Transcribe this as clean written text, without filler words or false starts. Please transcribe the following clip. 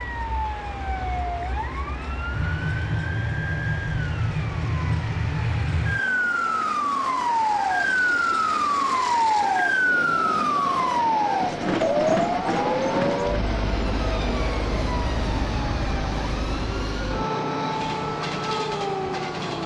(no speech)